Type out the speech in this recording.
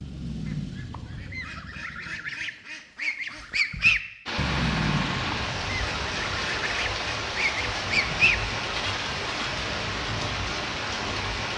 (no speech)